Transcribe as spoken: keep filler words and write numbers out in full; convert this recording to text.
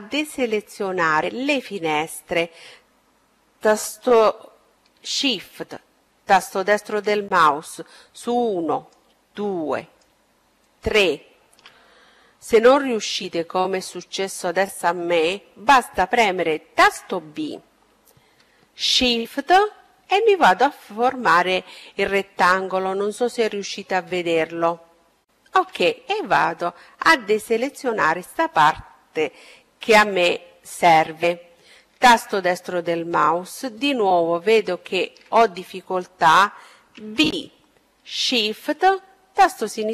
deselezionare le finestre, tasto Shift, tasto destro del mouse su uno, due, tre. Se non riuscite, come è successo adesso a me, basta premere tasto B, Shift e mi vado a formare il rettangolo. Non so se riuscite a vederlo. Ok, e vado a deselezionare sta parte che a me serve. Tasto destro del mouse, di nuovo vedo che ho difficoltà, B, Shift, tasto sinistro